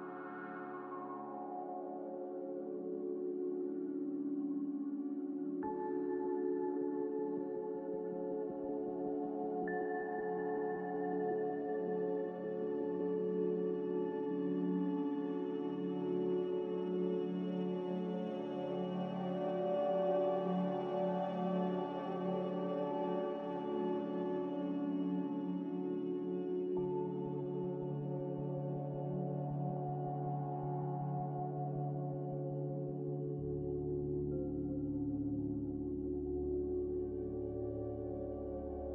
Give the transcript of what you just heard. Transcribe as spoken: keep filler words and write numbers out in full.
(no speech)